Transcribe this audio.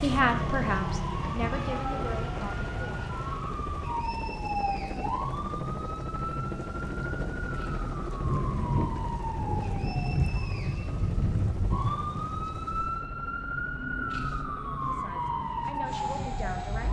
He had, perhaps, never given the girl a thought before. Besides, I know she won't be down, right?